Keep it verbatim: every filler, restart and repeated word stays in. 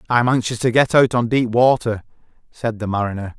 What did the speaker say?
"I'm anxious to get out on deep water," said the mariner.